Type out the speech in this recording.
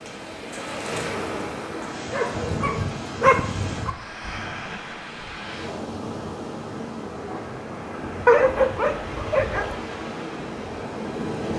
(no speech)